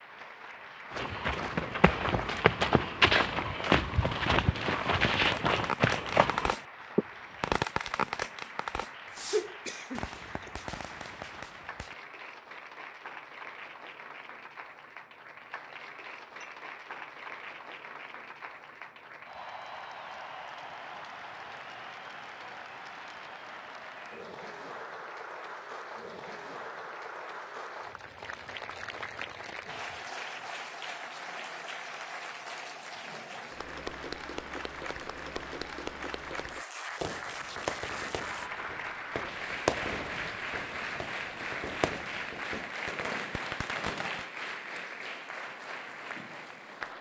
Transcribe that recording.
(no speech)